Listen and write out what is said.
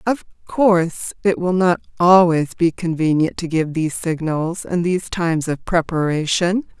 Of course, it will not always be convenient to give these signals in these times of preparation.